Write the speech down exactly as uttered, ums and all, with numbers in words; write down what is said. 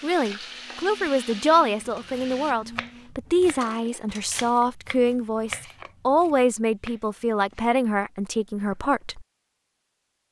Really, Clover was the jolliest little thing in the world. But these eyes and her soft, cooing voice always made people feel like petting her and taking her part.